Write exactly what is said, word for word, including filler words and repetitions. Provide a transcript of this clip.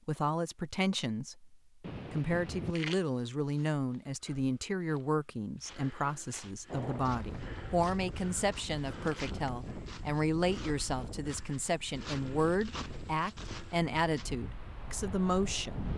with all its pretensions, comparatively little is really known as to the interior workings and processes of the body. Form a conception of perfect health and relate yourself to this conception in word, act, and attitude. Of the motion